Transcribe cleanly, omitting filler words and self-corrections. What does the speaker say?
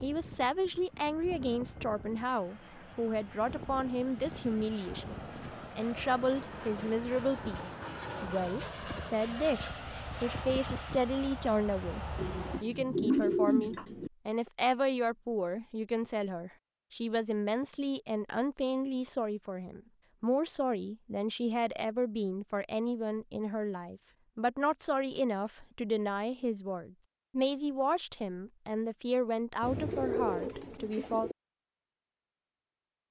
He was savagely angry against Torpenhow, who had brought upon him this humiliation, and troubled his miserable peace. "Well," said Dick, his face steadily turned away, "you can keep her for me, and if ever you are poor you can sell her." She was immensely and unfeignedly sorry for him, more sorry than she had ever been for anyone in her life, but not sorry enough to deny his words. Maisie watched him, and the fear went out of her heart to be